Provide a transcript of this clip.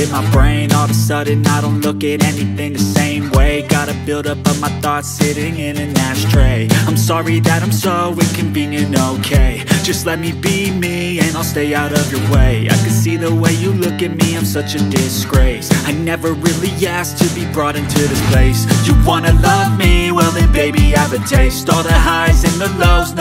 In my brain, all of a sudden I don't look at anything the same way. Got a buildup of my thoughts sitting in an ashtray. I'm sorry that I'm so inconvenient, okay. Just let me be me and I'll stay out of your way. I can see the way you look at me, I'm such a disgrace. I never really asked to be brought into this place. You wanna love me? Well then baby, have a taste. All the highs and the lows,